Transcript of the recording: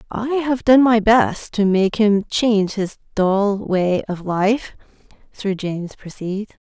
I have done my best to make him change his dull way of life, Sir James proceeds.